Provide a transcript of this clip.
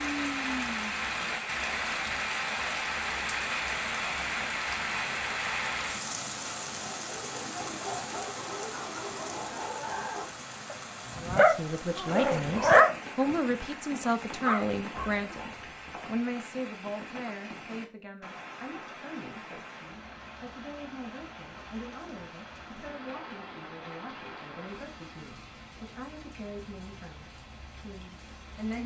Velocity with which light moves. Homer repeats himself eternally. Granted. One may say the Voltaire plays the gamut. I must tell you, said she, that today is my birthday, and in honor of it, instead of walking with you, there's a latte table and breakfast noodles, which I am to carry to young friends. And then